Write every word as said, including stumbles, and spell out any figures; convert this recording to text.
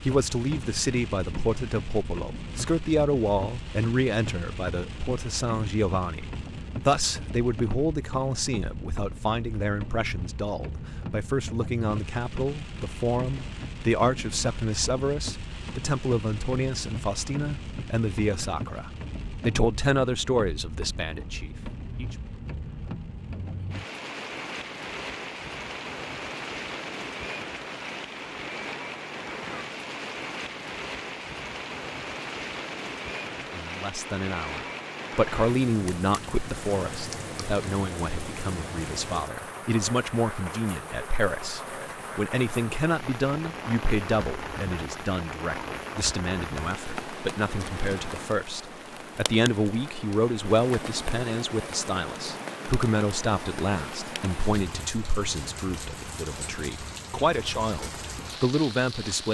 He was to leave the city by the Porta del Popolo, skirt the outer wall, and re-enter by the Porta San Giovanni. Thus, they would behold the Colosseum without finding their impressions dulled, by first looking on the Capitol, the Forum, the Arch of Septimus Severus, the Temple of Antonius and Faustina, and the Via Sacra. They told ten other stories of this bandit chief, each in less than an hour. But Carlini would not quit the forest without knowing what had become of Riva's father. It is much more convenient at Paris. When anything cannot be done, you pay double, and it is done directly. This demanded no effort, but nothing compared to the first. At the end of a week, he wrote as well with this pen as with the stylus. Cucumetto stopped at last, and pointed to two persons grouped at the foot of a tree. Quite a child. The little Vampa displayed